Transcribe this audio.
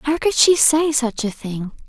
How could she say such a thing?